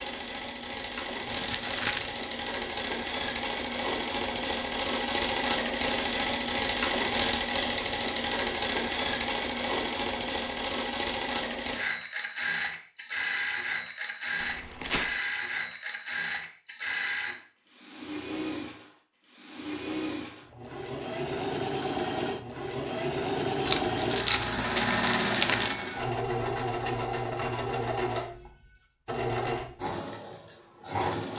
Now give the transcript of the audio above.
(no speech)